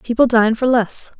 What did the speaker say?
People dying for less.